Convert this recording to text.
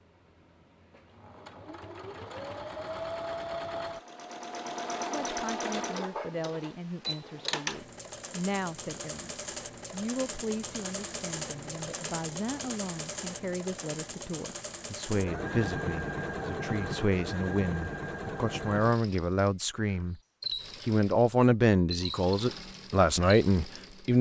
Too much confidence in your fidelity, and he answers for you. Now, said Aramis, you will please to understand, gentlemen, that Bazin alone can carry this letter to Tours. He swayed physically as a tree sways in a wind. I clutched my arm and gave a loud scream. He went off on a bend, as he calls it, last night, and